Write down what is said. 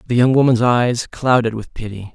The young woman's eyes clouded with pity.